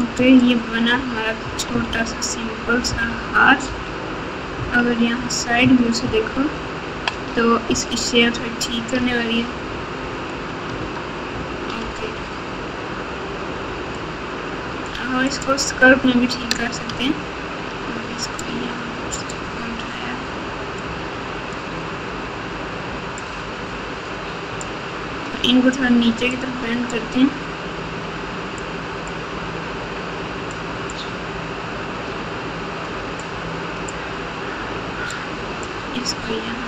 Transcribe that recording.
Okay, ये बना हमारा छोटा सा सिंपल सा हार्ट। अगर यहाँ साइड व्यू से देखो तो इसकी शेप थोड़ी ठीक करने वाली है। ओके, और इसको स्कर्ट में भी ठीक कर सकते हैं। तो इसको यहाँ उठाया, इनको थोड़ा नीचे की तरफ बेंड करते हैं। इसको यहाँ